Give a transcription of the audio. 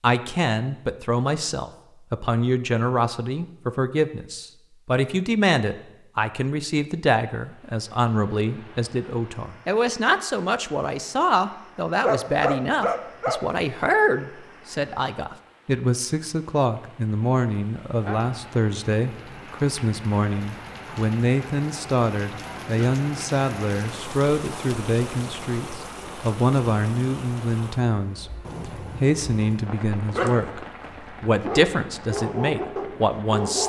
I can but throw myself upon your generosity for forgiveness. But if you demand it, I can receive the dagger as honorably as did Otar. It was not so much what I saw, though that was bad enough, as what I heard, said Eigoth. It was 6 o'clock in the morning of last Thursday, Christmas morning, when Nathan Stoddard, a young saddler, strode through the vacant streets of one of our New England towns, hastening to begin his work. What difference does it make what one